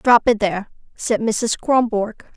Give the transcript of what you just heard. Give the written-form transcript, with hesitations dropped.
"Drop it there," said Mrs. Kronborg.